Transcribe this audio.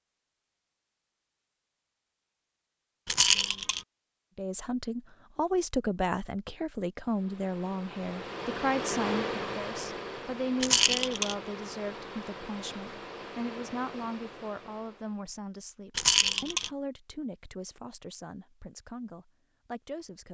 Day's hunting, always took a bath and carefully combed their long hair. They cried silently at first, but they knew very well they deserved the punishment, and it was not long before all of them were sound asleep. Then he colored tunic to his foster son, Prince Congal, like Joseph's coat.